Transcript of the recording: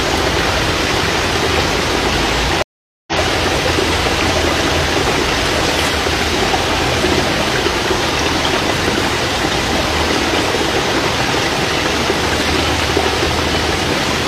(no speech)